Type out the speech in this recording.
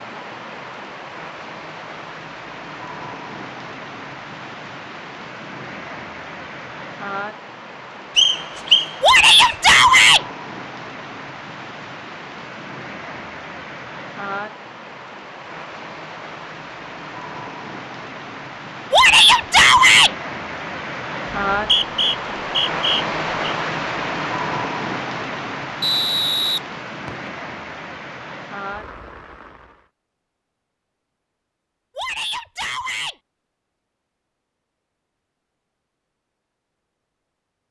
What are you doing? What are you doing?